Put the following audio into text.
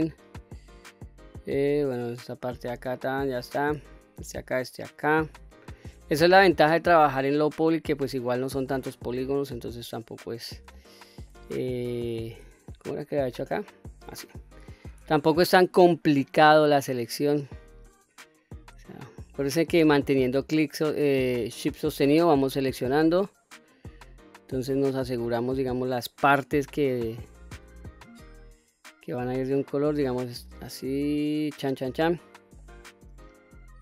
Bueno, esta parte de acá ya está. Este acá. Esa es la ventaja de trabajar en low poly, que pues igual no son tantos polígonos, entonces tampoco es... ¿cómo era que había hecho acá? Así. Tampoco es tan complicado la selección. Acuérdense que manteniendo clic shift sostenido vamos seleccionando. Entonces nos aseguramos, digamos, las partes que van a ir de un color, digamos así, chan.